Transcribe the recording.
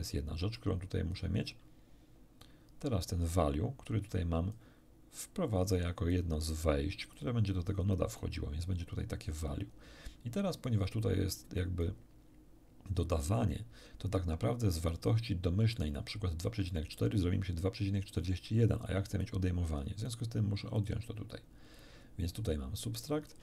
jest jedna rzecz, którą tutaj muszę mieć. Teraz ten value, który tutaj mam, wprowadzę jako jedno z wejść, które będzie do tego noda wchodziło, więc będzie tutaj takie value. I teraz, ponieważ tutaj jest jakby dodawanie, to tak naprawdę z wartości domyślnej, na przykład 2,4 zrobi mi się 2,41, a ja chcę mieć odejmowanie. W związku z tym muszę odjąć to tutaj. Więc tutaj mam subtract